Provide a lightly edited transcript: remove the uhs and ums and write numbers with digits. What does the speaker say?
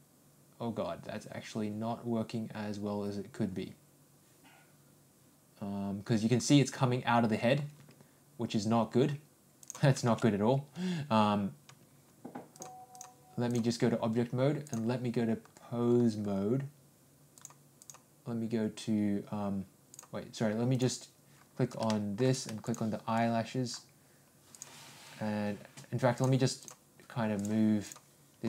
Oh god, that's actually not working as well as it could be. Because you can see it's coming out of the head, which is not good. That's not good at all. Let me just go to object mode and let me go to pose mode. Let me go to, let me just click on this and click on the eyelashes. And in fact, let me just kind of move